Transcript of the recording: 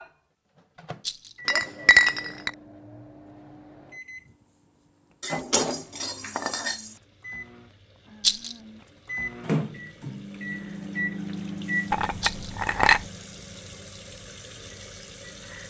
(no speech)